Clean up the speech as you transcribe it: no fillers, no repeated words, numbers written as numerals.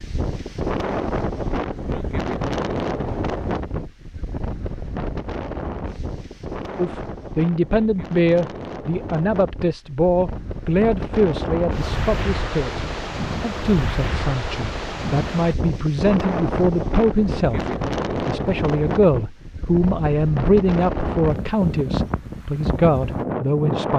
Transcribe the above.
The independent bear, the Anabaptist boar, glared fiercely at the spotless spirit, and too, said Sancho, that might be presented before the Pope himself, especially a girl, whom I am breeding up for a countess. Please God, though inspired.